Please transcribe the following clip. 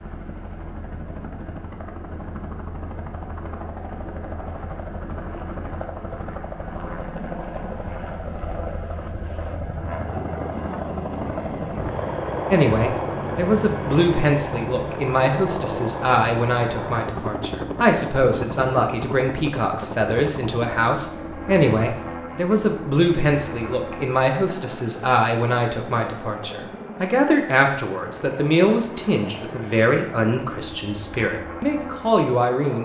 Anyway, there was a blue pencil-y look in my hostess's eye when I took my departure. I suppose it's unlucky to bring peacock's feathers into a house. Anyway, there was a blue pencil-y look in my hostess's eye when I took my departure. I gathered afterwards that the meal was tinged with a very unchristian spirit. I may call you Irene